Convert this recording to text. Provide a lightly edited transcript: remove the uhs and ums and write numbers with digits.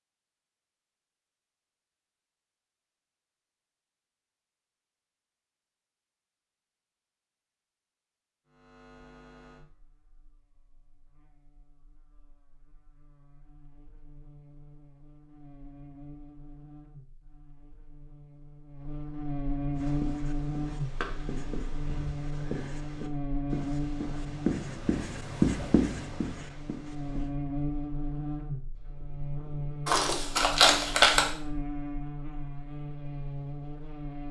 (no speech)